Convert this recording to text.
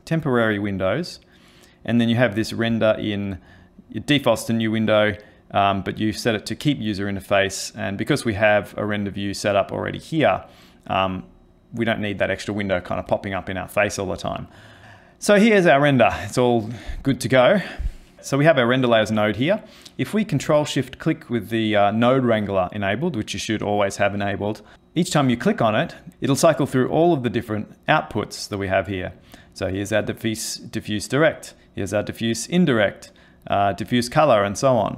temporary windows, and then you have this render in, it defaults to new window, but you set it to keep user interface. And because we have a render view set up already here, we don't need that extra window kind of popping up in our face all the time. So here's our render. It's all good to go. So we have our render layers node here. If we Control-Shift-Click with the node wrangler enabled, which you should always have enabled, each time you click on it, it'll cycle through all of the different outputs that we have here. So here's our diffuse direct, here's our diffuse indirect, diffuse color, and so on.